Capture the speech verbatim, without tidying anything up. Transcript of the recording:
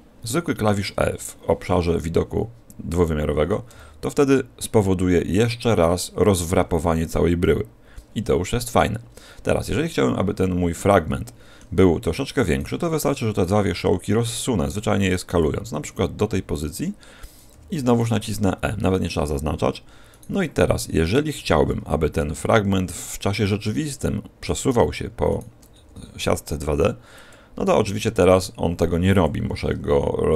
Zwykły klawisz F w obszarze widoku dwuwymiarowego to wtedy spowoduje jeszcze raz rozwrapowanie całej bryły. I to już jest fajne. Teraz, jeżeli chciałem, aby ten mój fragment był troszeczkę większy, to wystarczy, że te dwa wierzchołki rozsunę, zwyczajnie je skalując, na przykład do tej pozycji i znowuż nacisnę E, nawet nie trzeba zaznaczać. No i teraz, jeżeli chciałbym, aby ten fragment w czasie rzeczywistym przesuwał się po siatce dwa D, no to oczywiście teraz on tego nie robi, muszę go